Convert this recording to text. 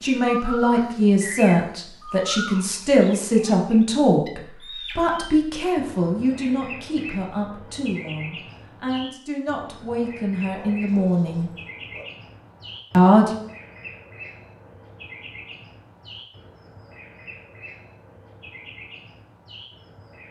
She may politely assert that she can still sit up and talk, but be careful you do not keep her up too long, and do not waken her in the morning. Guard.